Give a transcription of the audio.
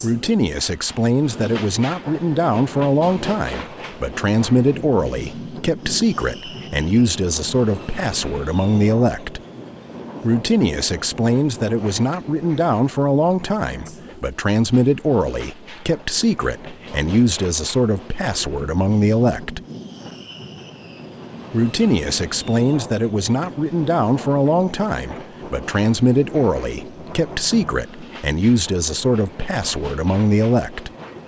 Rutinius explains that it was not written down for a long time, but transmitted orally, kept secret, and used as a sort of password among the elect. Rutinius explains that it was not written down for a long time, but transmitted orally, kept secret, and used as a sort of password among the elect. Rutinius explains that it was not written down for a long time, but transmitted orally, kept secret, and used as a sort of password among the elect.